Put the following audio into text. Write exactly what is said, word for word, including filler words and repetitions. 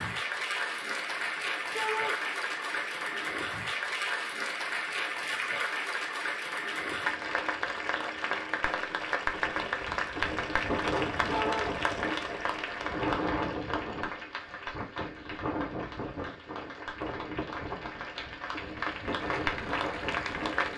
(no speech)